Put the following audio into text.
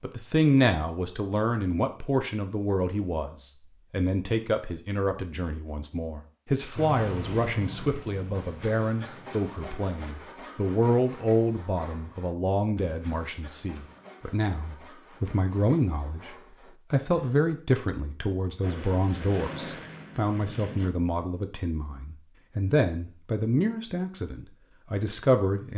But the thing now was to learn in what portion of the world he was, and then take up his interrupted journey once more. His flyer was rushing swiftly above a barren, ochre plain, the world-old bottom of a long-dead Martian sea. But now, with my growing knowledge, I felt very differently towards those bronze doors, found myself near the model of a tin mine, and then, by the merest accident, I discovered in